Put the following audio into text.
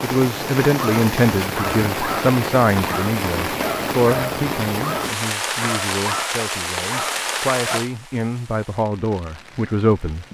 It was evidently intended to give some sign to the Negro, for he came, in his usual stealthy way, quietly in by the hall door, which was open.